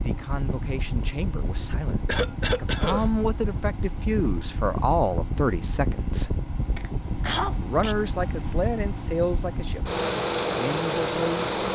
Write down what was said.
The convocation chamber was silent, like a bomb with a defective fuse, for all of 30 seconds. Runners like a sled and sails like a ship. Wind blows